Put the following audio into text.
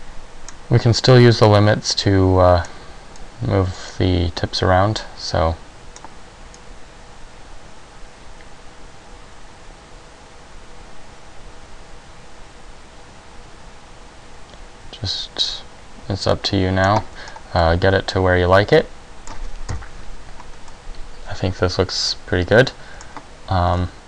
We can still use the limits to move the tips around, so just, it's up to you now. Get it to where you like it. I think this looks pretty good.